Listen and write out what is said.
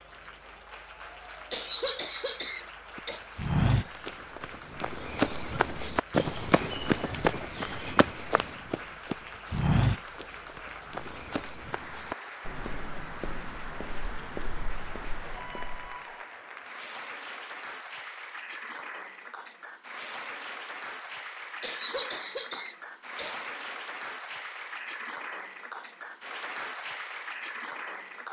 (no speech)